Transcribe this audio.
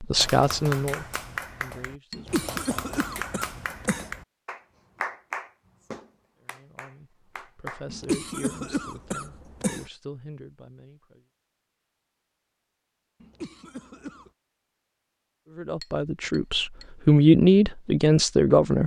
The Scots in the north engaged as well. Arian army professed their adherence to the king, but were still hindered by many prejudices. Delivered up by the troops, who mutinied against their governor.